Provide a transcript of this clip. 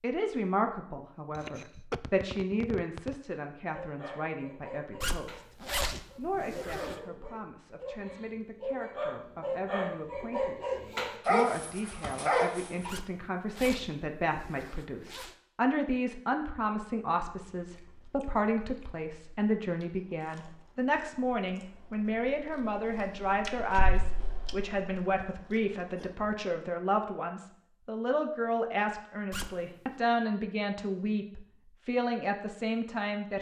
It is remarkable, however, that she neither insisted on Catherine's writing by every post, nor exacted her promise of transmitting the character of every new acquaintance, nor a detail of every interesting conversation that Bath might produce. Under these unpromising auspices, the parting took place, and the journey began. The next morning, when Mary and her mother had dried their eyes, which had been wet with grief at the departure of their loved ones, the little girl asked earnestly, sat down and began to weep, feeling at the same time that